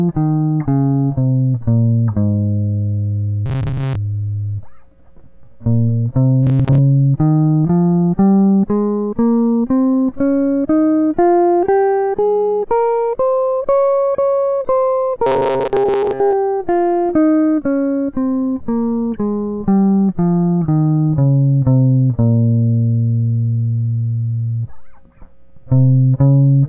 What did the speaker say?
(no speech)